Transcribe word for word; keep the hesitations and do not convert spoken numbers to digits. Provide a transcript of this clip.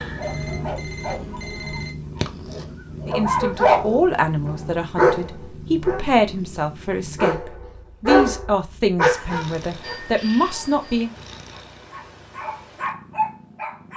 The instinct of all animals that are hunted, he prepared himself for escape. These are things, Penwether, that must not be